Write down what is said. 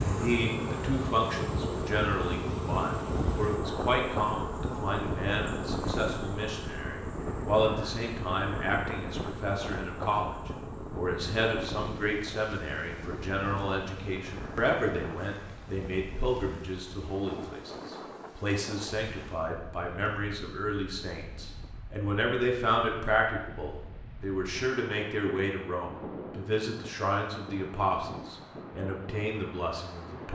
The two functions generally combine, for it was quite common to find a man of a successful missionary while at the same time acting as professor in a college, or as head of some great seminary for general education. Wherever they went, they made pilgrimages to holy places, places sanctified by memories of early saints, and whenever they found it practicable, they were sure to make their way to Rome, to visit the shrines of the apostles, and obtain the blessing of the